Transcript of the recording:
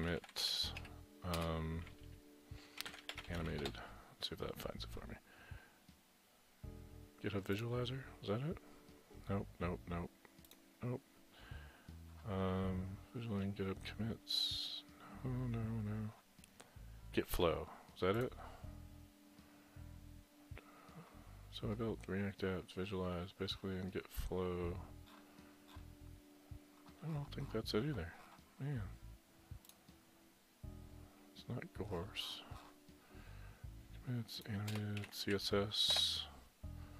Commit animated. Let's see if that finds it for me. GitHub Visualizer? Is that it? Nope, nope, nope. Nope. Visualizing GitHub commits. No, no, no. Git flow. Is that it? So I built React apps, visualize, basically in Git flow. I don't think that's it either. Man. It's not Gorse. Commits, animated, CSS.